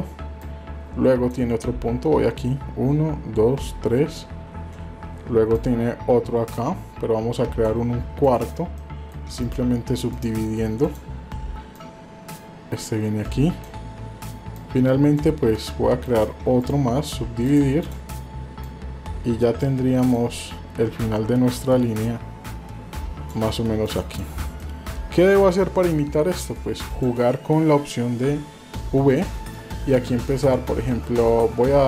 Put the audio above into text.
luego tiene otro punto, voy aquí, 1, 2, 3, luego tiene otro acá, pero vamos a crear un cuarto, simplemente subdividiendo. Este viene aquí. Finalmente pues voy a crear otro más, subdividir, y ya tendríamos el final de nuestra línea más o menos aquí. ¿Qué debo hacer para imitar esto? Pues jugar con la opción de V y aquí empezar, por ejemplo, voy a